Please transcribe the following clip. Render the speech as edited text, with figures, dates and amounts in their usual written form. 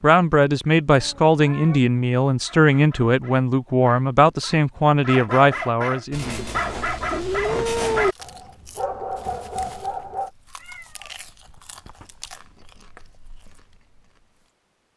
Brown bread is made by scalding Indian meal and stirring into it, when lukewarm, about the same quantity of rye flour as Indian meal.